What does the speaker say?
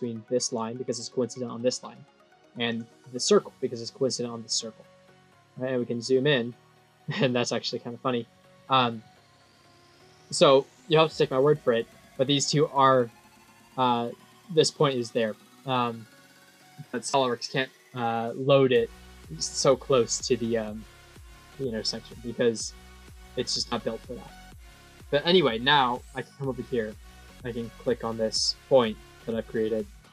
between this line because it's coincident on this line, and the circle because it's coincident on this circle. Right? And we can zoom in, and that's actually kind of funny. So you have to take my word for it, but these two are, this point is there. But SOLIDWORKS can't load it so close to the intersection because it's just not built for that. But anyway, now I can come over here. I can click on this point that I've created,